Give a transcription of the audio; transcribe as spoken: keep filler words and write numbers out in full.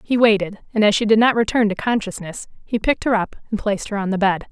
He waited, and as she did not return to consciousness, he picked her up and placed her on the bed.